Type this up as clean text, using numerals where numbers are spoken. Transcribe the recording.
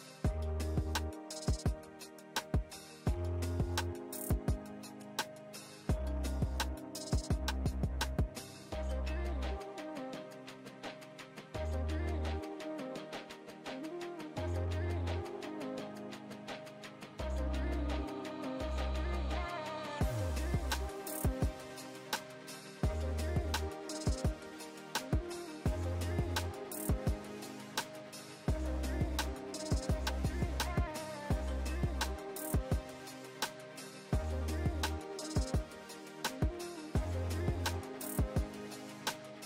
(no speech)